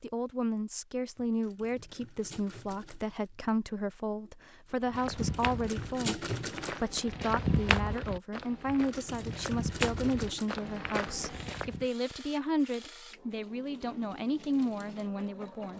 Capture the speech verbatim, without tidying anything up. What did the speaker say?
The old woman scarcely knew where to keep this new flock that had come to her fold, for the house was already full. But she thought the matter over and finally decided she must build an addition to her house. If they live to be a hundred, they really don't know anything more than when they were born.